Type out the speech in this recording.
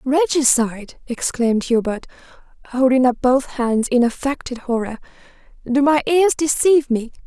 "Regicide!" exclaimed Hubert, holding up both hands in affected horror. "Do my ears deceive me?